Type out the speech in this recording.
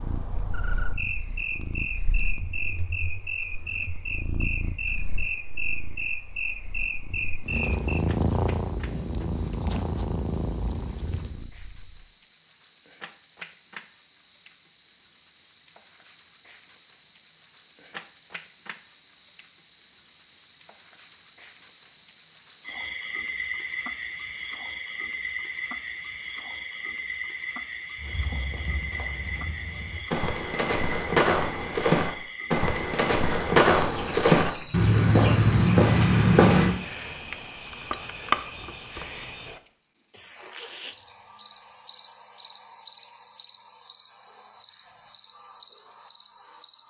(no speech)